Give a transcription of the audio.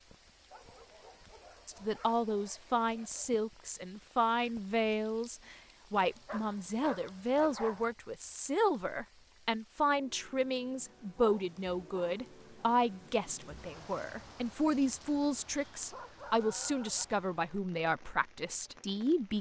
With all those fine silks and fine veils. Why, Mamselle, their veils were worked with silver, and fine trimmings boded no good. I guessed what they were, and for these fools' tricks, I will soon discover by whom they are practiced. See, be